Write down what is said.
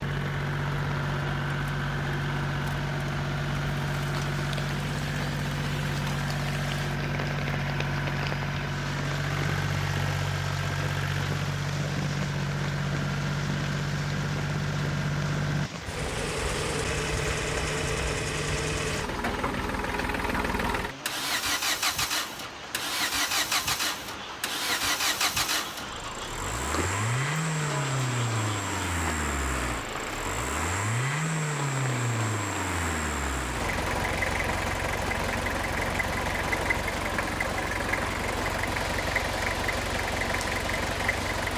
(no speech)